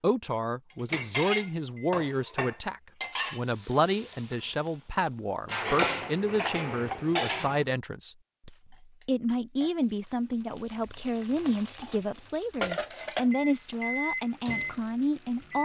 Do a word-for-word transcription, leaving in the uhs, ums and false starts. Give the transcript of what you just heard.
Otar was exhorting his warriors to attack when a bloody and disheveled Padwar burst into the chamber through a side entrance. It might even be something that would help Carolinians to give up slavery. And then Estrella and Aunt Connie and all